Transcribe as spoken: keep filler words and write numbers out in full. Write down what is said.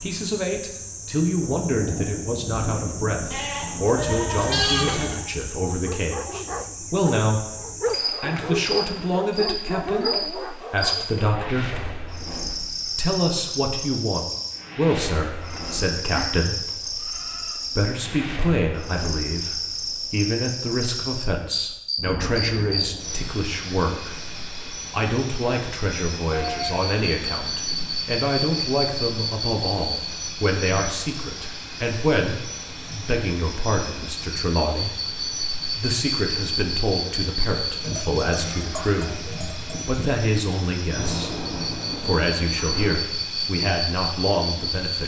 pieces of eight, till you wondered that it was not out of breath, or till John threw his handkerchief over the cage. Well now, and the short and long of it, Captain? Asked the doctor. Tell us what you want. Well, sir, said the captain, better speak plain, I believe, even at the risk of offense. No treasure is ticklish work. I don't like treasure voyages on any account, and I don't like them above all when they are secret, and when, begging your pardon, Mister Trelawney, the secret has been told to the parrot and full as to the crew. But that is only guess, for as you shall hear, we had not long the benefit